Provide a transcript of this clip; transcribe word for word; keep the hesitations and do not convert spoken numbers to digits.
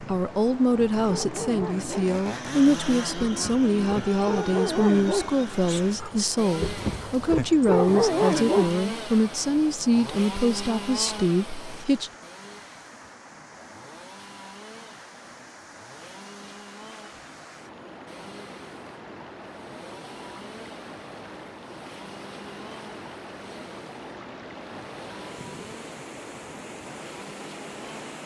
Our old moated house at Sandy Seal, in which we have spent so many happy holidays when we were schoolfellows, is sold. Okochee rose, as it were, from its sunny seat on the post office stoop, hitched